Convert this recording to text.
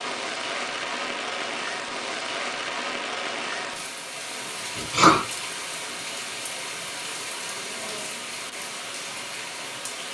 (no speech)